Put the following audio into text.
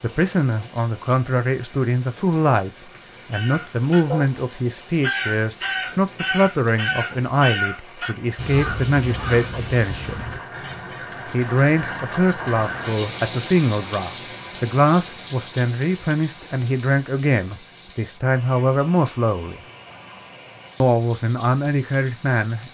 The prisoner, on the contrary, stood in the full light, and not the movement of his features, not the fluttering of an eyelid, could escape the magistrate's attention. He drained a first glassful at a single draught. The glass was then replenished, and he drank again, this time, however, more slowly. Nor was an uneducated man